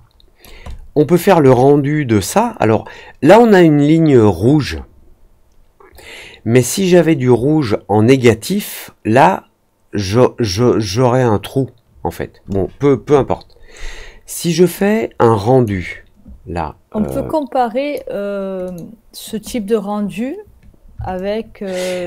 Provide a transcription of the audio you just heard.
on peut faire le rendu de ça. Alors là on a une ligne rouge, mais si j'avais du rouge en négatif, là j'aurais un trou en fait. Bon, peu importe. Si je fais un rendu là, on peut comparer ce type de rendu avec